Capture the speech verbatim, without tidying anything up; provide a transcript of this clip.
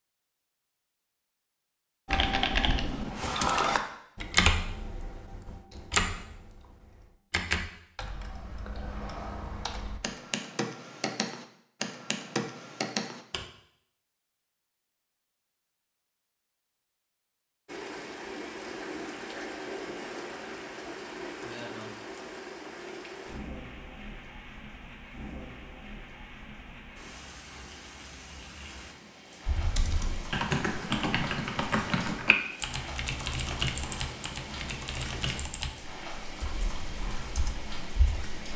Yeah, man.